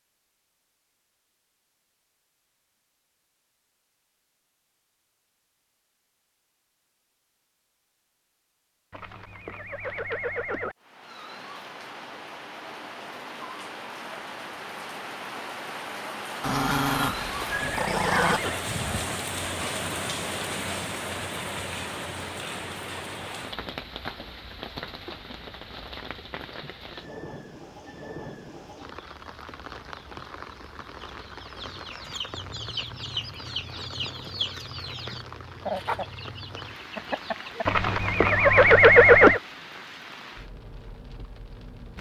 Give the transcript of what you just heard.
(no speech)